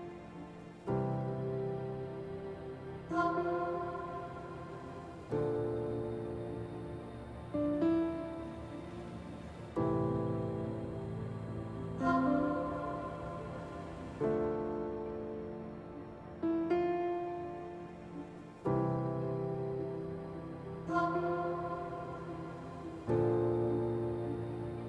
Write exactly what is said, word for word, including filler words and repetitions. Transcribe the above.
(no speech)